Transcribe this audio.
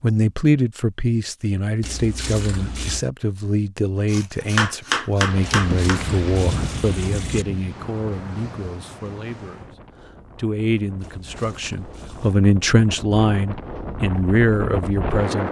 When they pleaded for peace, the United States government deceptively delayed to answer while making ready for war, of getting a corps of Negroes for laborers to aid in the construction of an entrenched line in rear of your present